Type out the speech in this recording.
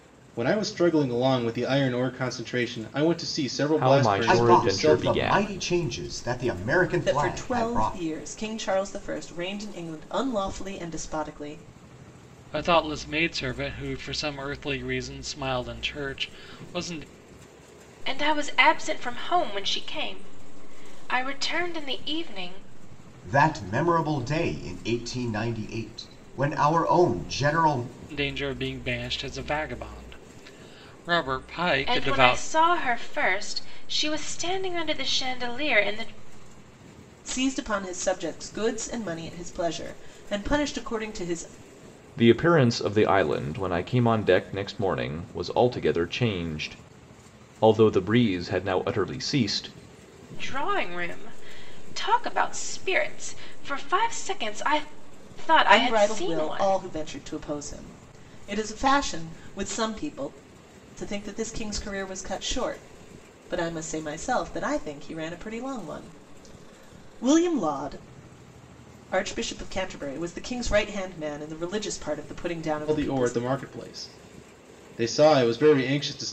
When I was struggling along with the iron ore concentration, I went to see several blast furnaces. I brought the mighty changes that the American flag had brought. For 12 years, King Charles I reigned in England unlawfully and despotically. A thoughtless maidservant who, for some earthly reason, smiled in church, wasn't... And I was absent from home when she came. I returned in the evening. That memorable day in 1898, when our own General... in danger of being banished as a vagabond. Robert Pike, and when I saw her first, she was standing under the chandelier in the... seized upon his subjects' goods and money at his pleasure, and punished according to his... The appearance of the island when I came on deck next morning was altogether changed. Although the breeze had now utterly ceased. Drawing room. Talk about spirits. For 5 seconds I thought I had seen one. All who ventured to oppose him. It is a fashion with some people to think that this king's career was cut short, but I must say myself that I think he ran a pretty long one. William Laud, Archbishop of Canterbury, was the king's right-hand man in the religious part of the putting down of the ore at the marketplace. They saw I was very anxious to